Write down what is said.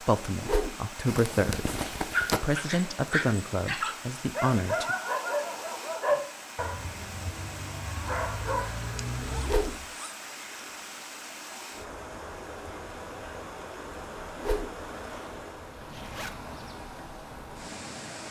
Baltimore, October 3rd. The president of the Gun Club has the honor to...